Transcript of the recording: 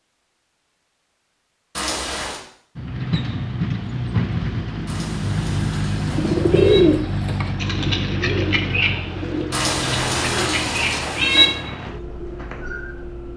(no speech)